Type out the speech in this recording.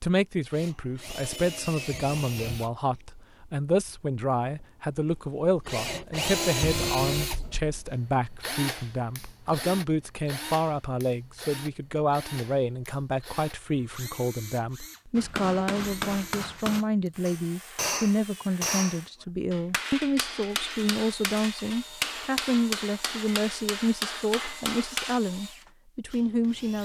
To make these rainproof, I spread some of the gum on them while hot, and this, when dry, had the look of oilcloth and kept the head, arms, chest and back free from damp. Our gum boots came far up our legs so that we could go out in the rain and come back quite free from cold and damp. Miss Carlyle was one of those strong-minded ladies who never condescended to be ill. Under Miss Thorpe's being also dancing, Catherine was left to the mercy of Mrs. Thorpe and Mrs. Allen, between whom she now